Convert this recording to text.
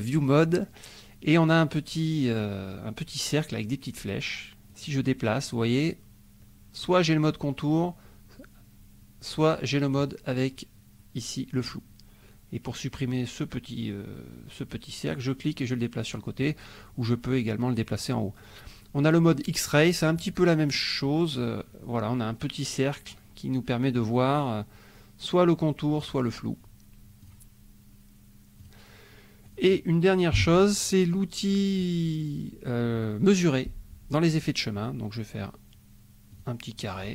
View Mode. Et on a un petit cercle avec des petites flèches. Si je déplace, vous voyez, soit j'ai le mode contour, soit j'ai le mode avec ici le flou. Et pour supprimer ce petit cercle, je clique et je le déplace sur le côté, ou je peux également le déplacer en haut. On a le mode X-Ray, c'est un petit peu la même chose. Voilà, on a un petit cercle qui nous permet de voir soit le contour, soit le flou. Et une dernière chose, c'est l'outil mesurer dans les effets de chemin. Donc je vais faire un petit carré.